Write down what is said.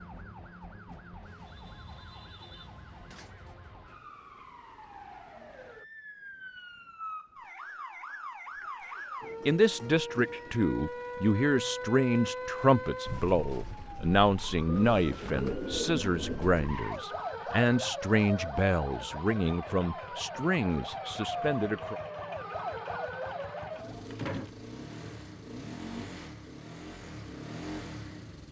In this district, too, you hear strange trumpets blow, announcing knife and scissors grinders, and strange bells ringing from strings suspended across.